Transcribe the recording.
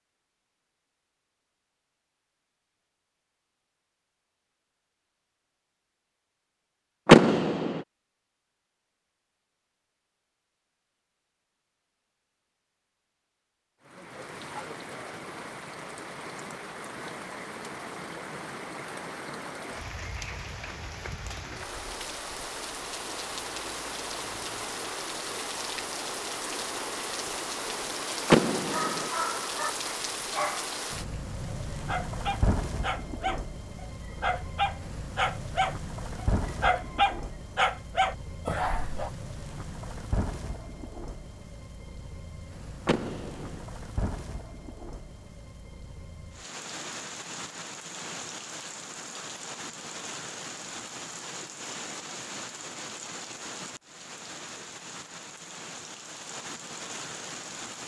(no speech)